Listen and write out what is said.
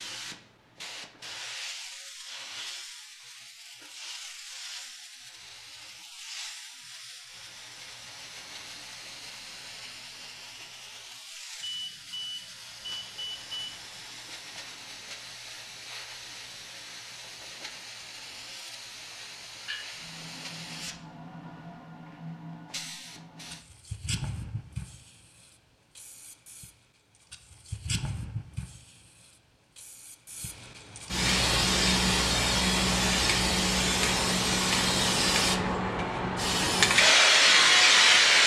(no speech)